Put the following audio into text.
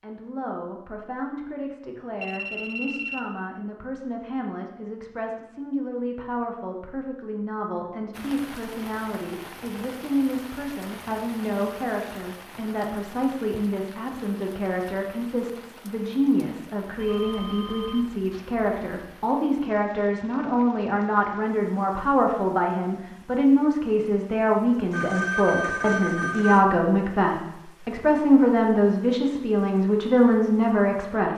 And lo, profound critics declare that in this drama, in the person of Hamlet, is expressed singularly powerful, perfectly novel, and deep personality, existing in this person having no character, and that precisely in this absence of character consists the genius of creating a deeply conceived character. All these characters not only are not rendered more powerful by him, but in most cases they are weakened and full. Edmund, Iago, Macbeth, expressing for them those vicious feelings which villains never express.